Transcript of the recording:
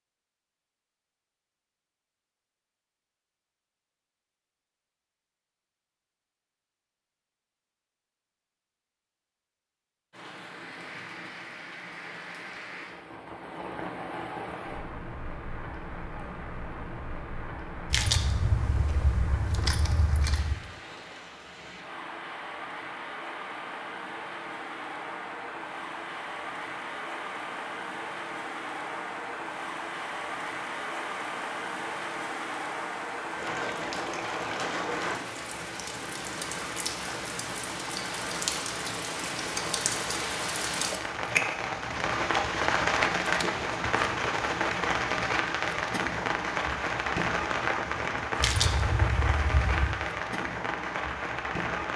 (no speech)